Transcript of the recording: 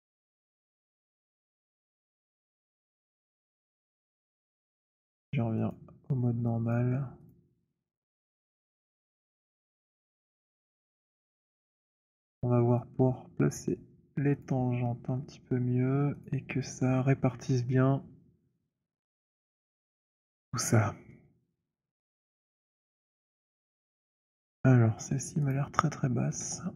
Je reviens au mode normal. On va voir pour placer les tangentes un petit peu mieux et que ça répartisse bien tout ça. Alors celle-ci m'a l'air très basse.